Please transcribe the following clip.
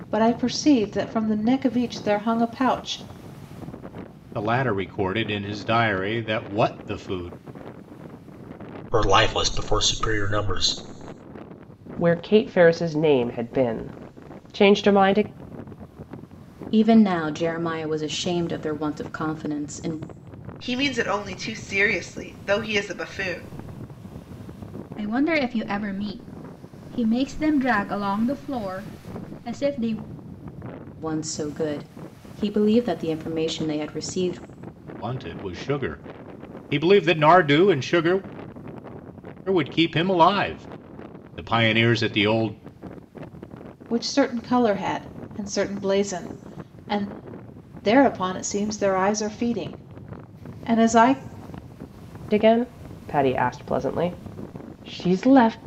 but I perceived that from the neck of each there hung a pouch. The latter recorded in his diary that what the food? Were lifeless before superior numbers. Where Kate Ferris's name had been. Changed her mind? Even now, Jeremiah was ashamed of their want of confidence in... He means it only too seriously, though he is a buffoon. I wonder if you ever meet. He makes them drag along the floor, as if they... Once so good. He believed that the information they had received... wanted was sugar. He believed that Nardoo and sugar would keep him alive. The pioneers at the old... which certain color had, and certain blazon, and thereupon it seems their eyes are feeding. And as I... Again? Patty asked pleasantly. She's left